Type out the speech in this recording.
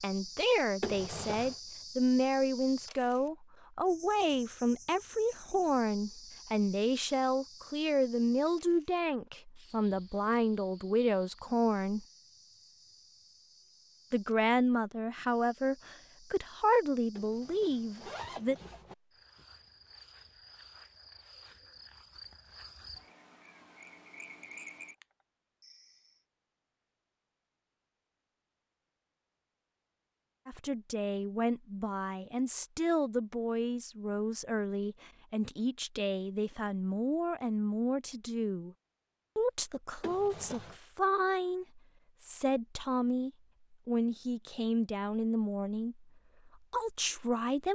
And there, they said, the merry winds go, away from every horn, and they shall clear the mildew dank from the blind old widow's corn. The grandmother, however, could hardly believe that after day went by, and still the boys rose early, and each day they found more and more to do. "Don't the clothes look fine?" said Tommy when he came down in the morning. "I'll try them